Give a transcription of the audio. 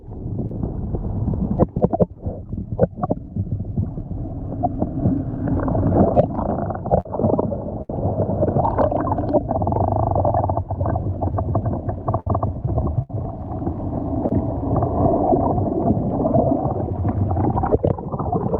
(no speech)